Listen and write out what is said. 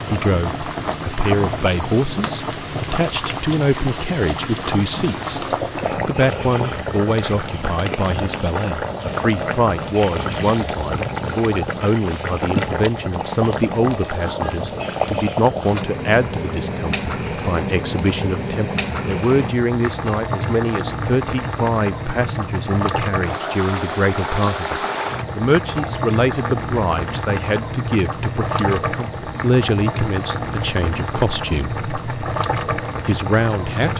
He drove a pair of bay horses attached to an open carriage with 2 seats, the back one always occupied by his valet. A free flight was at one time avoided only by the intervention of some of the older passengers who did not want to add to the discomfort by an exhibition of temper. There were during this night as many as 35 passengers in the carriage during the greater part of it. The merchants related the bribes they had to give to procure comfort. Leisurely commenced a change of costume. His round hat